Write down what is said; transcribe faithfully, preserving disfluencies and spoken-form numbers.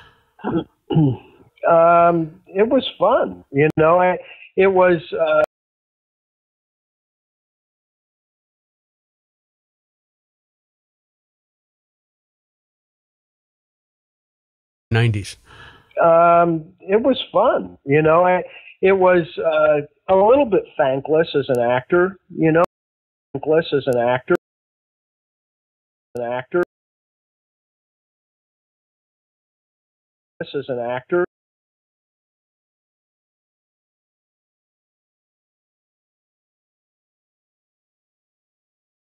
um, it was fun. You know, I, it was, uh, nineties. Um, it was fun. You know, I, it was, uh, a little bit thankless as an actor, you know, thankless as an actor, an actor, as an actor.